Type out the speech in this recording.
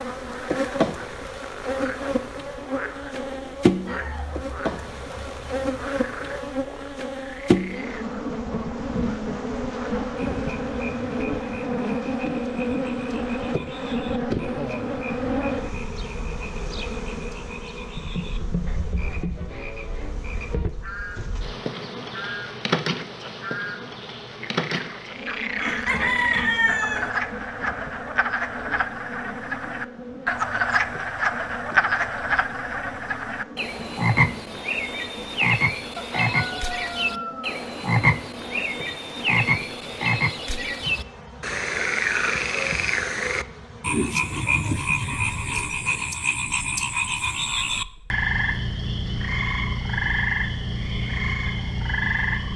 (no speech)